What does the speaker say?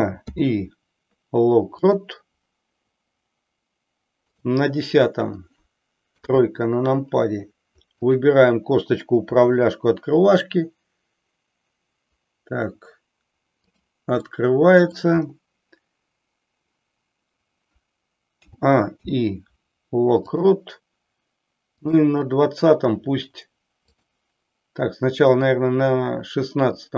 и локрот. На 10-м тройка на нампаде. Выбираем косточку управляшку открывашки. Так, открывается. И локрот. Ну и на 20-м пусть. Так, сначала, наверное, на 16-м